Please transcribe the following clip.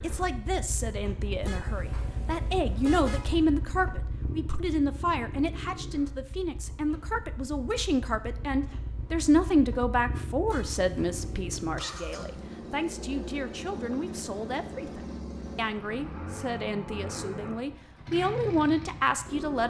"It's like this," said Anthea in a hurry. "That egg, that came in the carpet. We put it in the fire, and it hatched into the phoenix, and the carpet was a wishing carpet, and—" "There's nothing to go back for," said Miss Peasemarsh gaily. "Thanks to you dear children, we've sold everything." "Angry," said Anthea soothingly. "We only wanted to ask you to let